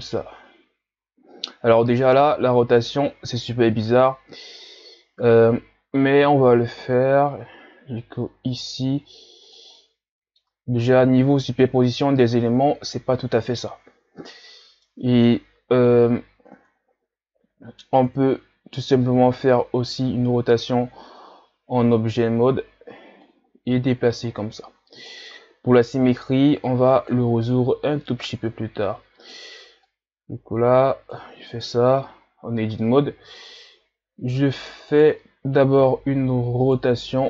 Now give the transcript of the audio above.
ça. Alors déjà là, la rotation, c'est super bizarre. Mais on va le faire. Du coup, ici, déjà niveau superposition des éléments, c'est pas tout à fait ça. Et on peut tout simplement faire aussi une rotation en objet mode et déplacer comme ça. Pour la symétrie, on va le résoudre un tout petit peu plus tard. Du coup là, je fais ça en edit mode. Je fais d'abord une rotation